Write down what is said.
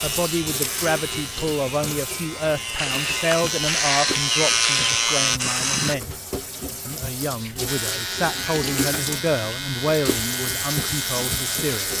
A body with the gravity pull of only a few Earth pounds sailed in an arc and dropped into the swaying line of men. A young widow sat holding her little girl and wailing with uncontrolled hysteria.